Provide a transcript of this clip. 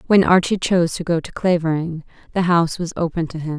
When Archie chose to go to Clavering, the house was open to him.